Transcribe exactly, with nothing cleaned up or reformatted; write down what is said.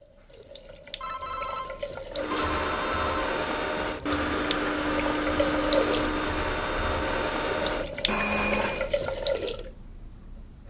(no speech)